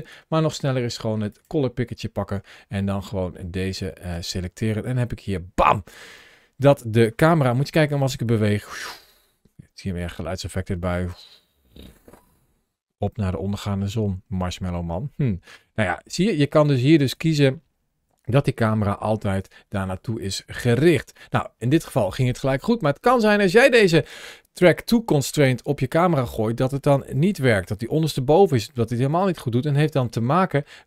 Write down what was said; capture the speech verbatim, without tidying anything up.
Maar nog sneller is gewoon het color pickertje pakken en dan gewoon deze uh, selecteren. En dan heb ik hier, bam, dat de camera, moet je kijken als ik het beweeg. Zie je weer geluidseffecten erbij. Op naar de ondergaande zon, Marshmallow Man. Hm. Nou ja, zie je, je kan dus hier dus kiezen dat die camera altijd daar naartoe is gericht. Nou, in dit geval ging het gelijk goed, maar het kan zijn als jij deze track to constraint op je camera gooit, dat het dan niet werkt. Dat die ondersteboven is, dat het helemaal niet goed doet. En heeft dan te maken